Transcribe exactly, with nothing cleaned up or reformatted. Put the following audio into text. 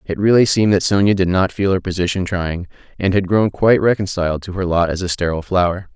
It really seemed that Sonia did not feel her position trying, and had grown quite reconciled to her lot as a sterile flower.